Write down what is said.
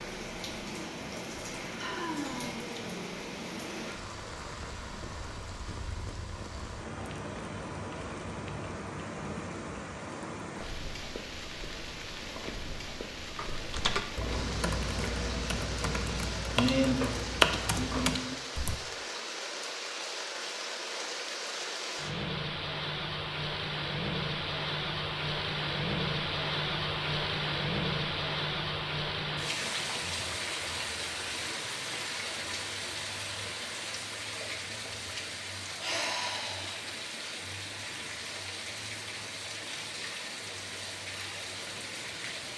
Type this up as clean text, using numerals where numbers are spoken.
(no speech)